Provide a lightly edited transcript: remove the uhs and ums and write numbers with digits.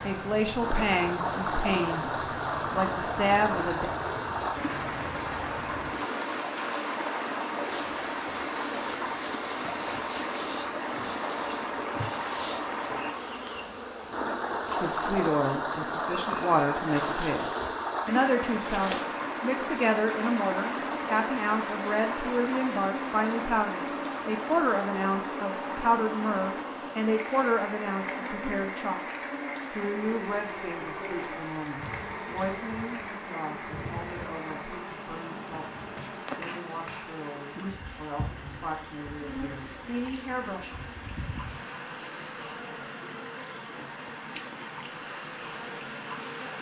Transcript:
a glacial pang of pain, like the stab of a of sweet oil and sufficient water to make a paste. Another 2 spouts. Mix together in a mortar 1/2 ounce of red Peruvian bark finely powdered, 1/4 ounce of powdered myrrh, and 1/4 ounce of prepared chalk. To remove red stains of food for the moment, moisten the cloth and fold it over a piece of burning sulfur. Then wash thoroughly, or else the spots may reappear. Cleaning hairbrush.